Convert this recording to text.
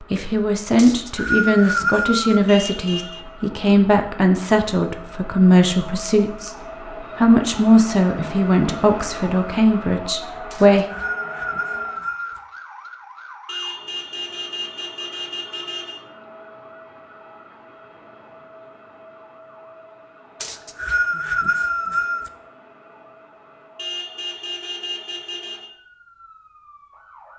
If he were sent to even the Scottish universities, he came back unsettled for commercial pursuits. How much more so if he went to Oxford or Cambridge, where